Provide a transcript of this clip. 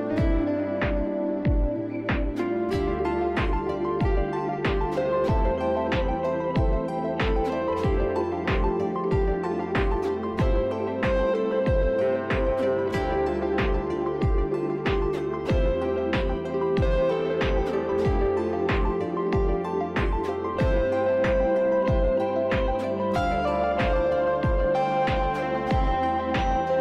(no speech)